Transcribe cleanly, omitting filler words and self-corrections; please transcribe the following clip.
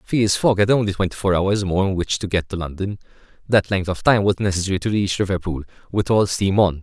Phileas Fogg had only 24 hours more in which to get to London. That length of time was necessary to reach Liverpool with all steam on,